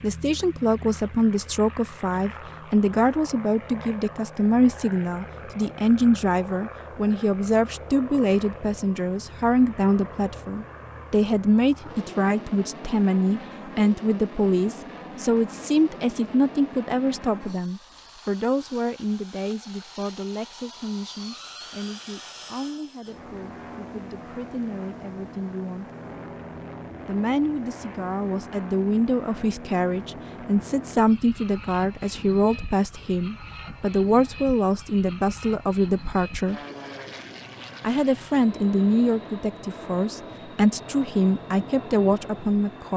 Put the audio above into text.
The station clock was upon the stroke of 5, and the guard was about to give the customary signal to the engine driver when he observed 2 belated passengers hurrying down the platform. They had made it right with Tammany and with the police, so it seemed as if nothing could ever stop them, for those were in the days before the Lexus Commission, and if we only had a proof, we could do pretty nearly everything we wanted. The man with the cigar was at the window of his carriage and said something to the guard as he rolled past him, but the words were lost in the bustle of the departure. I had a friend in the New York detective force, and through him I kept a watch upon McCoy